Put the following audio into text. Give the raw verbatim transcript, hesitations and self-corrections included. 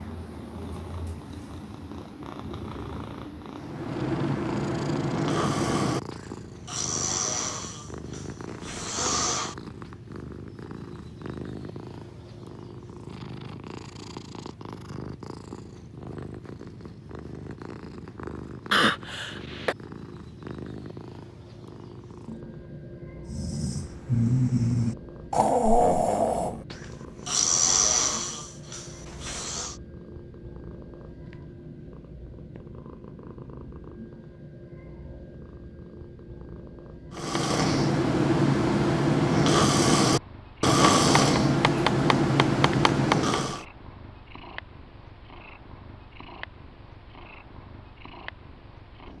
(no speech)